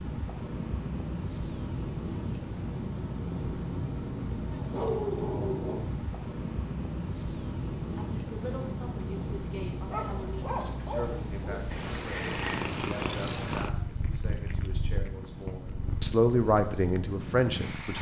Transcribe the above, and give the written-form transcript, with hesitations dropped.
Slowly ripening into a friendship which